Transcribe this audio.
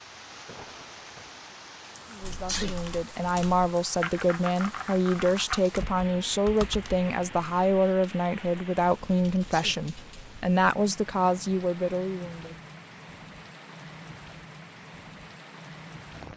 "He was thus wounded, and I marvel," said the good man, "how ye durst take upon you so rich a thing as the high order of knighthood without clean confession, and that was the cause ye were bitterly wounded."